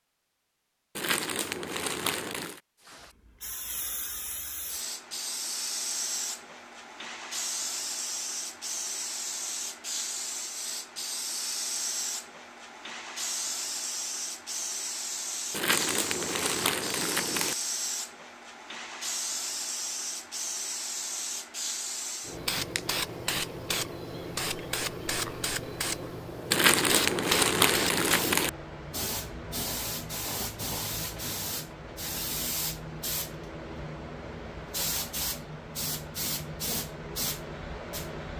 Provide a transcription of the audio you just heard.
(no speech)